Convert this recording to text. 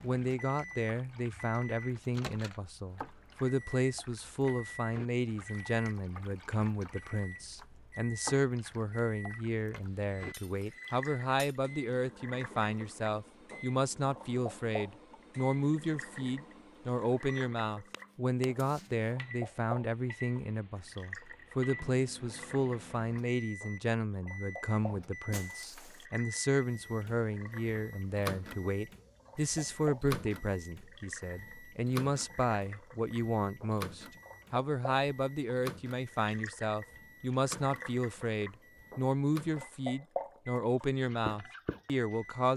When they got there, they found everything in a bustle, for the place was full of fine ladies and gentlemen who had come with the prince, and the servants were hurrying here and there to wait. However high above the earth you may find yourself, you must not feel afraid, nor move your feet, nor open your mouth. When they got there, they found everything in a bustle, for the place was full of fine ladies and gentlemen who had come with the prince, and the servants were hurrying here and there to wait. "This is for a birthday present," he said, "and you must buy what you want most. However high above the earth you may find yourself, you must not feel afraid, nor move your feet, nor open your mouth. Fear will cause